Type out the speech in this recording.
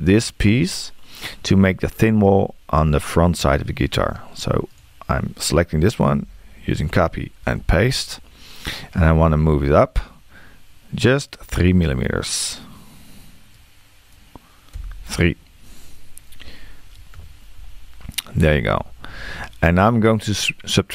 this piece to make the thin wall on the front side of the guitar. So I'm selecting this one, using copy and paste, and I want to move it up just 3 millimeters. 3. There you go. And I'm going to subtract